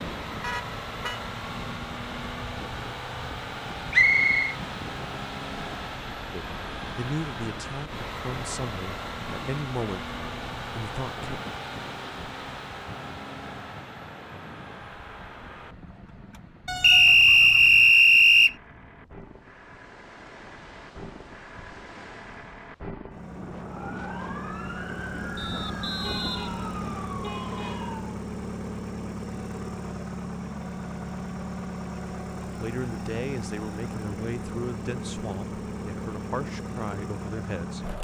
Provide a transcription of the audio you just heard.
He knew that the attack would come suddenly at any moment, and the thought kept him. Later in the day, as they were making their way through a dense swamp, they heard a harsh cry over their heads.